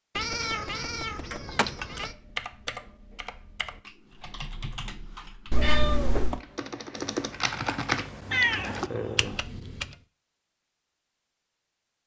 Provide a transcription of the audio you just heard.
(no speech)